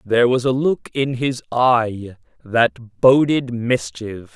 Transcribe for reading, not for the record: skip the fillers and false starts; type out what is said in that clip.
There was a look in his eye that boded mischief.